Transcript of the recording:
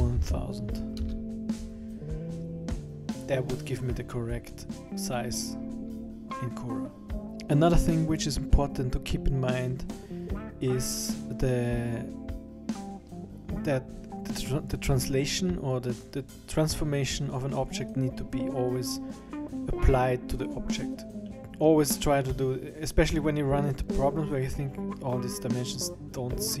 1000. That would give me the correct size in Cura. Another thing which is important to keep in mind is the translation or the transformation of an object need to be always applied to the object. Always try to do, especially when you run into problems where you think all these dimensions don't